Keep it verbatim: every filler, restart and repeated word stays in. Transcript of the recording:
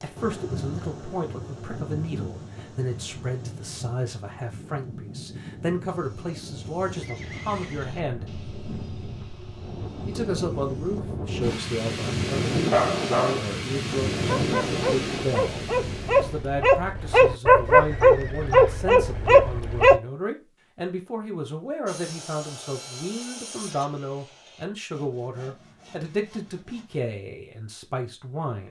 At first it was a little point like the prick of a needle, then it spread to the size of a half-franc piece, then covered a place as large as the palm of your hand. He took us up on the roof, showed us the outline of the bad practices of the wine dealer warned insensibly upon the worthy notary, and before he was aware of it he found himself weaned from domino and sugar water, and addicted to piquet and spiced wine.